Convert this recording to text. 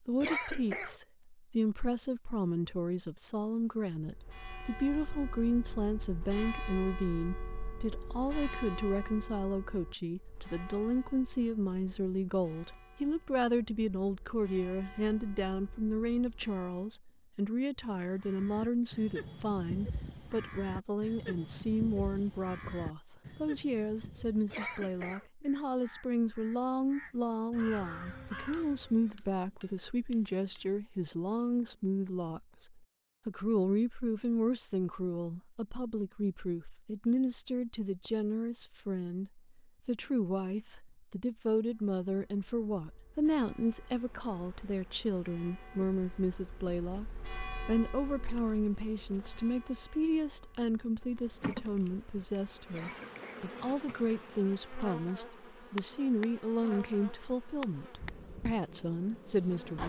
The wooded peaks, the impressive promontories of solemn granite, the beautiful green slants of bank and ravine did all they could to reconcile Okochi to the delinquency of miserly gold. He looked rather to be an old courtier handed down from the reign of Charles and reattired in a modern suit of fine but raveling and seam-worn broadcloth. "Those years," said Mrs. Blaylock, "in Holly Springs were long, long, long." The Colonel smoothed back with a sweeping gesture his long, smooth locks. A cruel reproof, and worse than cruel, a public reproof, administered to the generous friend, the true wife, the devoted mother, and for what? "The mountains ever call to their children," murmured Mrs. Blaylock, an overpowering impatience to make the speediest and completest atonement possessed her. Of all the great things promised, the scenery alone came to fulfillment. "Perhaps, son," said Mr.